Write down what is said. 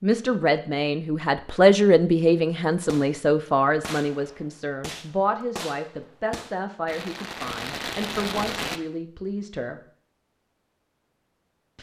Mr. Redmayne, who had pleasure in behaving handsomely so far as money was concerned, bought his wife the best sapphire he could find, and for once really pleased her.